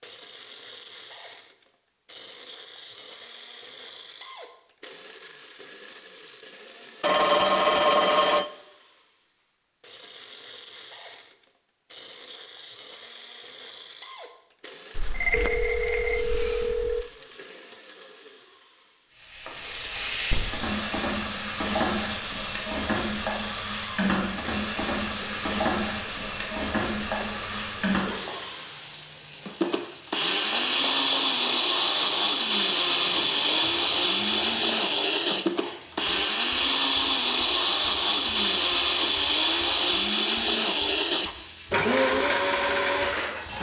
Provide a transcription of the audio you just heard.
(no speech)